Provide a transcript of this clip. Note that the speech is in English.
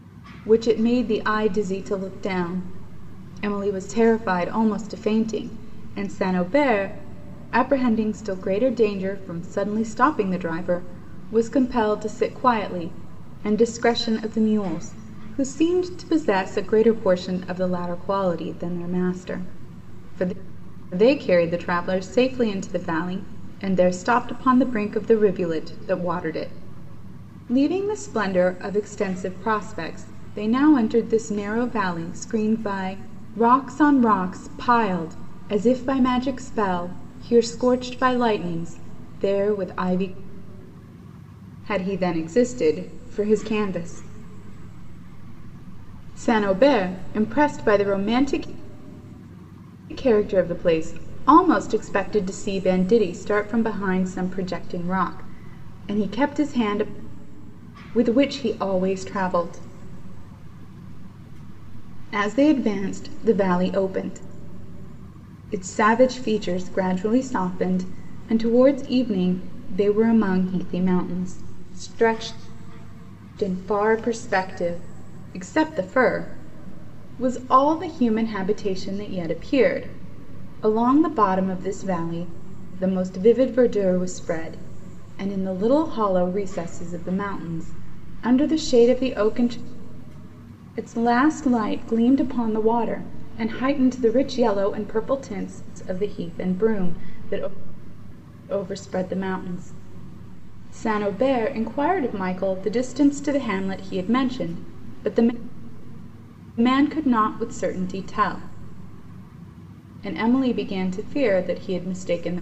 which it made the eye dizzy to look down. Emily was terrified almost to fainting, and St. Aubert, apprehending still greater danger from suddenly stopping the driver, was compelled to sit quietly, and discretion of the mules, who seemed to possess a greater portion of the latter quality than their master, for they carried the travellers safely into the valley, and there stopped upon the brink of the rivulet that watered it. Leaving the splendor of extensive prospects, they now entered this narrow valley, screened by rocks on rocks, piled, as if by magic spell, here scorched by lightnings, there with ivy, had he then existed, for his canvas. St. Aubert, impressed by the romantic character of the place, almost expected to see banditti start from behind some projecting rock, and he kept his hand with which he always travelled. As they advanced, the valley opened. Its savage features gradually softened, and towards evening they were among heathy mountains, stretched in far perspective, except the fir, was all the human habitation that yet appeared. Along the bottom of this valley the most vivid verdure was spread, and in the little hollow recesses of the mountains, under the shade of the oak and its last light gleamed upon the water, and heightened the rich yellow and purple tints of the heath and broom that overspread the mountains. St. Aubert inquired of Michael the distance to the hamlet he had mentioned, but the man could not with certainty tell, and Emily began to fear that he had mistaken